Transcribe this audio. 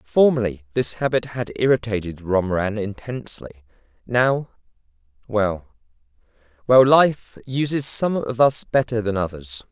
Formerly, this habit had irritated Romran intensely. Now, well, life uses some of us better than others.